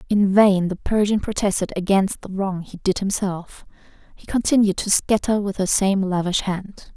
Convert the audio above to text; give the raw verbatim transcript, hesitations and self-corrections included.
In vain the Persian protested against the wrong he did himself. He continued to scatter with the same lavish hand.